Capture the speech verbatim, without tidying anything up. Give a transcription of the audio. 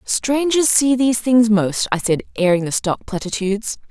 "Strangers see these things most," I said, airing the stock platitudes.